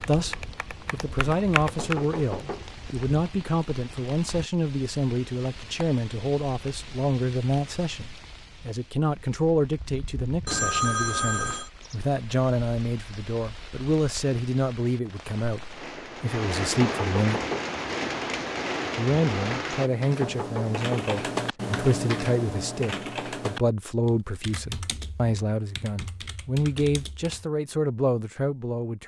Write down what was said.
Thus, if the presiding officer were ill, he would not be competent for one session of the Assembly to elect a chairman to hold office longer than that session, as it cannot control or dictate to the next session of the Assembly. With that, John and I made for the door, but Willis said he did not believe it would come out, if it was asleep for the minute. Randall tied a handkerchief around his ankle and twisted it tight with his stick. The blood flowed profusely, as loud as a gun. When we gave just the right sort of blow, the trout below would turn